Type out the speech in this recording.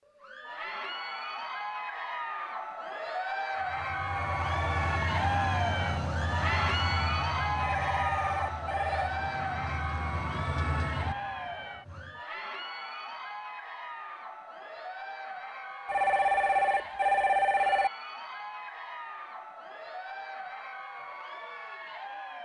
(no speech)